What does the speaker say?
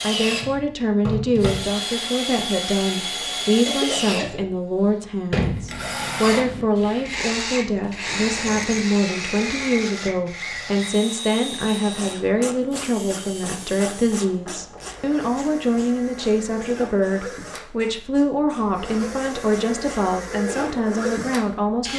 I therefore determined to do as Dr. Corbett had done, leave myself in the Lord's hands. Whether for life or for death, this happened more than 20 years ago, and since then I have had very little trouble from that dread disease. Soon all were joining in the chase after the bird, which flew or hopped in front or just above, and sometimes on the ground almost